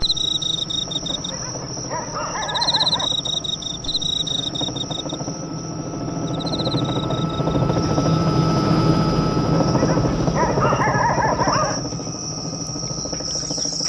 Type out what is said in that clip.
(no speech)